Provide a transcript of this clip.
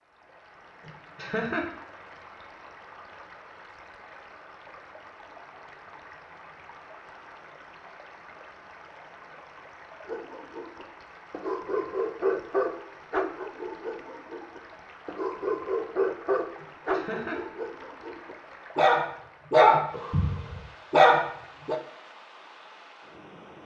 (no speech)